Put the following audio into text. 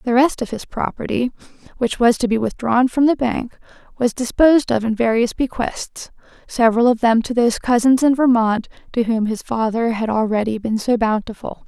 The rest of his property, which was to be withdrawn from the bank, was disposed of in various bequests, several of them to those cousins in Vermont to whom his father had already been so bountiful.